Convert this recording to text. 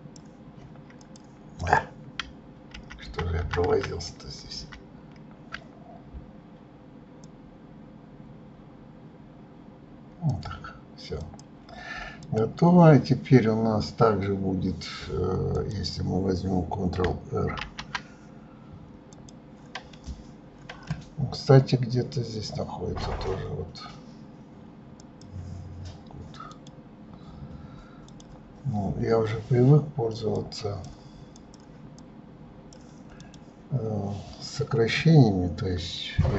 Что же я провозился-то здесь? Вот так, все. Готово. И теперь у нас также будет, если мы возьмем Ctrl-R. Кстати, где-то здесь находится тоже вот. Ну, я уже привык пользоваться сокращениями, то есть